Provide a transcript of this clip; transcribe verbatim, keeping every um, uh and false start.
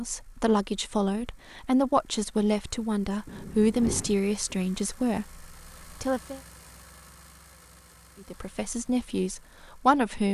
The luggage followed, and the watchers were left to wonder who the mysterious strangers were, till a fair the professor's nephews, one of whom